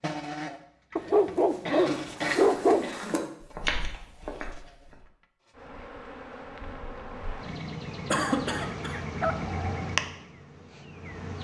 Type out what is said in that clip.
(no speech)